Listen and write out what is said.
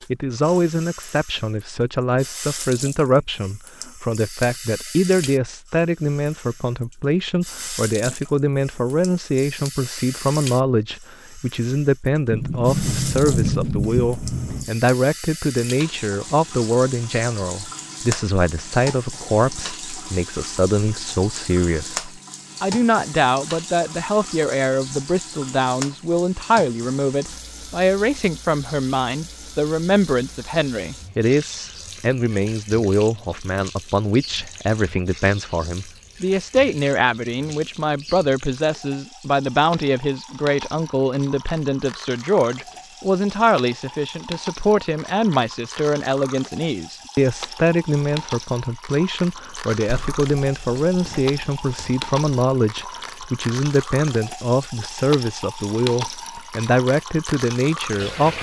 It is always an exception if such a life suffers interruption from the fact that either the aesthetic demand for contemplation or the ethical demand for renunciation proceed from a knowledge which is independent of the service of the will and directed to the nature of the world in general. This is why the sight of a corpse makes us suddenly so serious. I do not doubt but that the healthier air of the Bristol Downs will entirely remove it by erasing from her mind the remembrance of Henry. It is and remains the will of man upon which everything depends for him. The estate near Aberdeen, which my brother possesses by the bounty of his great-uncle independent of Sir George, was entirely sufficient to support him and my sister in elegance and ease. The aesthetic demand for contemplation or the ethical demand for renunciation proceed from a knowledge which is independent of the service of the will and directed to the nature of